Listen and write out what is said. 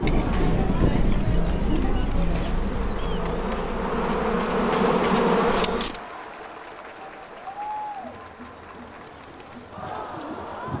(no speech)